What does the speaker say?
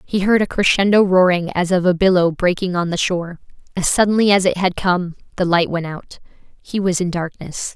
He heard a crescendo roaring as of a billow breaking on the shore. As suddenly as it had come, the light went out. He was in darkness.